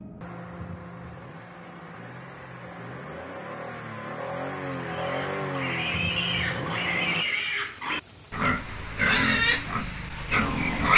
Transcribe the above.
(no speech)